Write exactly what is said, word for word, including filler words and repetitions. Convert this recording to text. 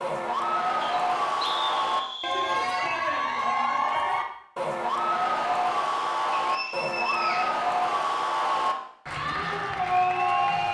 (no speech)